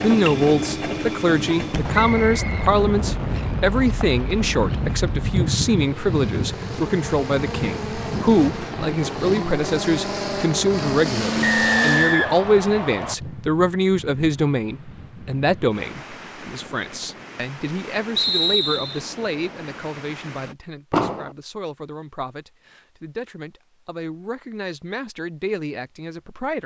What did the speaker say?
the nobles, the clergy, the commoners, the parliaments, everything, in short, except a few seeming privileges, were controlled by the king, who, like his early predecessors, consumed regularly, and nearly always in advance, the revenues of his domain, and that domain was France. And did he ever see the labor of the slave and the cultivation by the tenant prescribe the soil for their own profit, to the detriment of a recognized master daily acting as a proprietor?